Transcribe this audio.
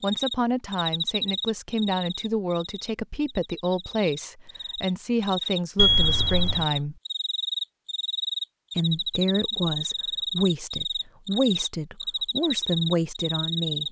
Once upon a time, St. Nicholas came down into the world to take a peep at the old place and see how things looked in the springtime. And there it was, wasted, worse than wasted on me.